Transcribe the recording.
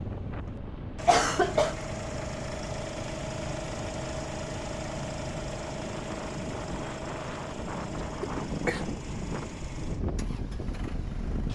(no speech)